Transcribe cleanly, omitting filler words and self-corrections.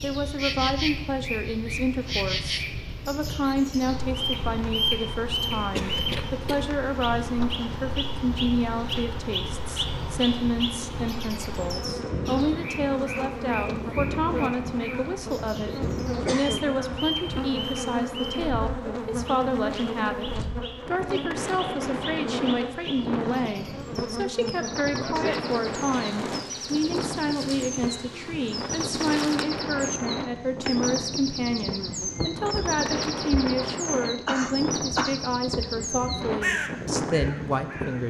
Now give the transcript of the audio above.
There was a reviving pleasure in this intercourse, of a kind now tasted by me for the first time, the pleasure arising from perfect congeniality of tastes, sentiments, and principles. Only the tail was left out, for Tom wanted to make a whistle of it, and as there was plenty to eat besides the tail, his father let him have it. Dorothy herself was afraid she might frighten him away, so she kept very quiet for a time, leaning silently against a tree and smiling encouragement at her timorous companion, until the rabbit became reassured and blinked his big eyes at her thoughtfully. His thin, white fingers